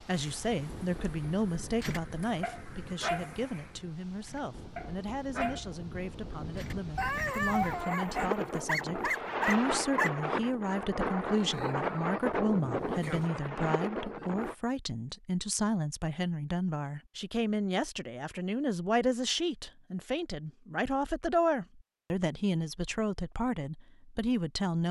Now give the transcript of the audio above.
As you say, there could be no mistake about the knife, because she had given it to him herself, and had had his initials engraved upon it at Plymouth. The longer Clement thought of the subject, the more certainly he arrived at the conclusion that Margaret Wilmot had been either bribed or frightened into silence by Henry Dunbar. She came in yesterday afternoon as white as a sheet, and fainted right off at the door. That he and his betrothed had parted, but he would tell no